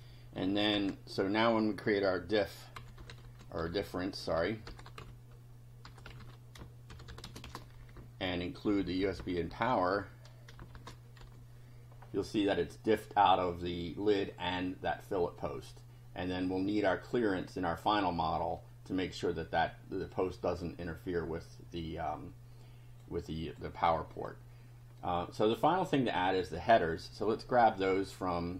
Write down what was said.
And then, so now when we create our diff, or difference, sorry, and include the USB and power, you'll see that it's diffed out of the lid and that fillet post. And then we'll need our clearance in our final model to make sure that the post doesn't interfere with the power port. So the final thing to add is the headers. So let's grab those from